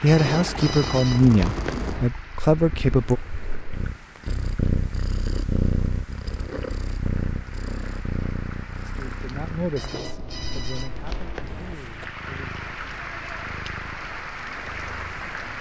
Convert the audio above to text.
He had a housekeeper called Nina, a clever, capable... did not notice this, but when it happened to Henry, it was...